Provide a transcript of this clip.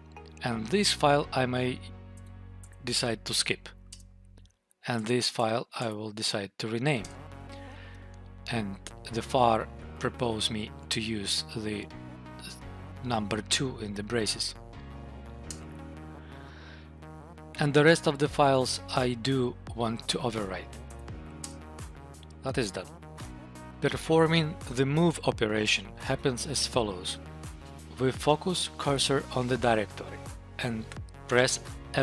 And this file I may decide to skip. And this file I will decide to rename. And the FAR proposed me to use the number 2 in the braces. And the rest of the files I do want to overwrite. That is done. Performing the move operation happens as follows. We focus cursor on the directory and press